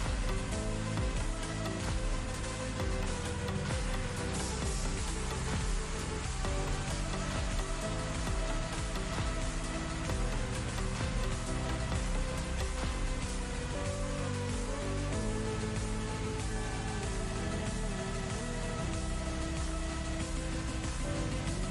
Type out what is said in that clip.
(no speech)